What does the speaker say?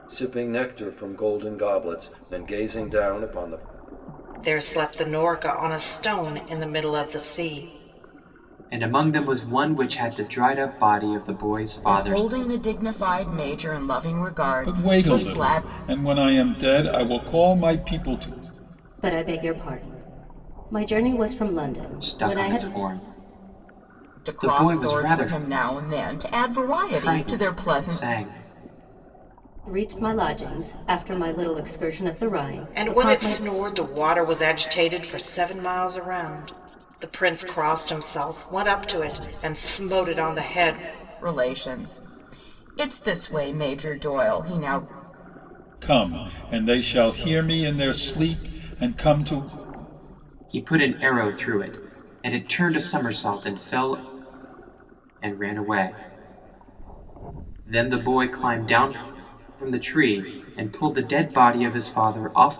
sipping nectar from golden goblets and gazing down upon the... There slept the Norka on a stone in the middle of the sea. And among them was one which had the dried-up body of the boy's father. Holding the dignified major in loving regard, but wait a little, and when I am dead, I will call my people to... But I beg your pardon. My journey was from London. Stuck on its horn. To cross swords with him now and then, to add variety to their pleasant... Sang. Reached my lodgings after my little excursion up the Rhine. And when it snored, the water was agitated for 7 miles around. The prince crossed himself, went up to it, and smote it on the head. Relations. It's this way, Major Doyle, he now... Come, and they shall hear me in their sleep, and come to... He put an arrow through it, and it turned a somersault and fell and ran away. Then the boy climbed down from the tree and pulled the dead body of his father off